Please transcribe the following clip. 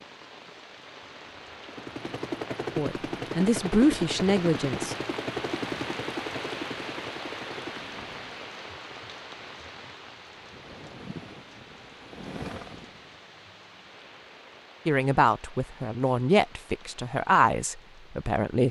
And this brutish negligence. Peering about with her lorgnette fixed to her eyes, apparently